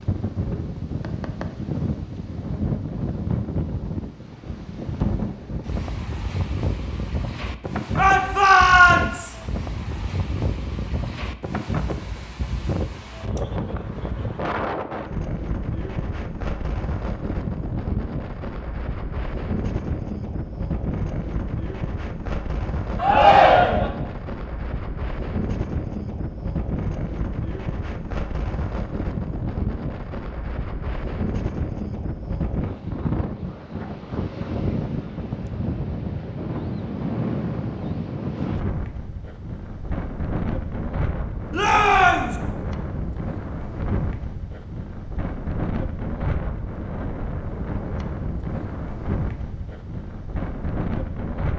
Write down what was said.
Advance!